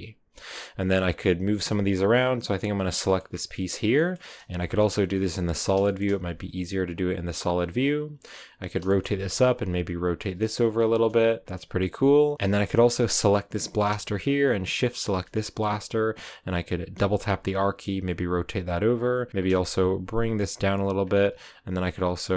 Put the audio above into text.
And then I could move some of these around. So I think I'm going to select this piece here, and I could also do this in the solid view. It might be easier to do it in the solid view. I could rotate this up and maybe rotate this over a little bit. That's pretty cool. And then I could also select this blaster here and shift select this blaster, and I could double tap the R key, maybe rotate that over, maybe also bring this down a little bit. And then I could also